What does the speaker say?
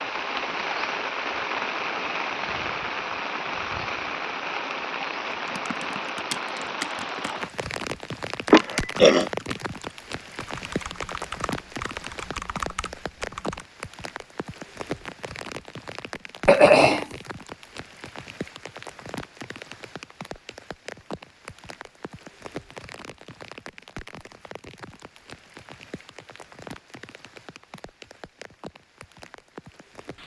(no speech)